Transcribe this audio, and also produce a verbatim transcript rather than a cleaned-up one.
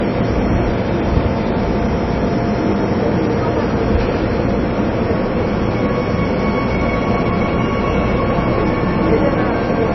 (no speech)